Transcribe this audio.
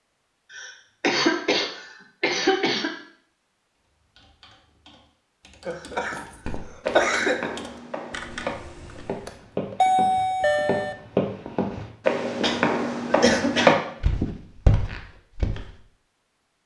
(no speech)